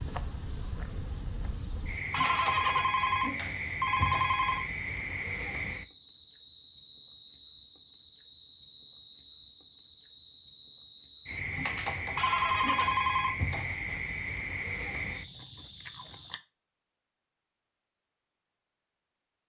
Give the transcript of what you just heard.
(no speech)